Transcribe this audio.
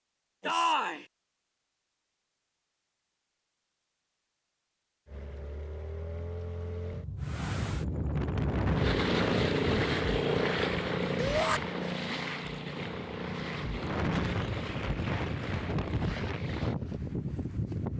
Die!